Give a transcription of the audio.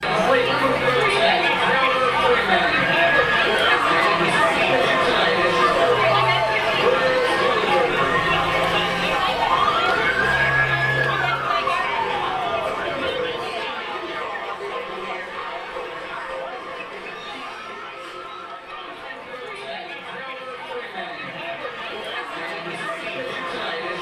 (no speech)